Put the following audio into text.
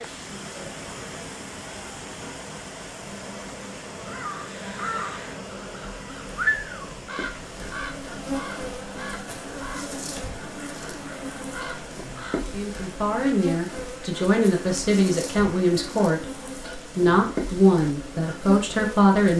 Came from far and near to join in the festivities at Count William's court. Not one that approached her father in